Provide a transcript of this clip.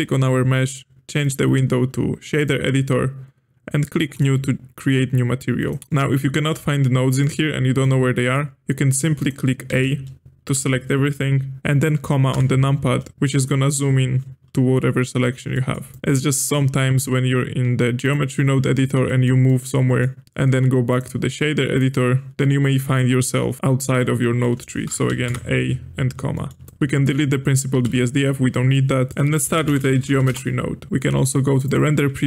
click on our mesh, change the window to shader editor, and click new to create new material. Now, if you cannot find the nodes in here and you don't know where they are, you can simply click A to select everything and then comma on the numpad, which is gonna zoom in to whatever selection you have. It's just sometimes when you're in the geometry node editor and you move somewhere and then go back to the shader editor, then you may find yourself outside of your node tree. So again, A and comma. We can delete the principled BSDF, we don't need that. And let's start with a geometry node. We can also go to the render preview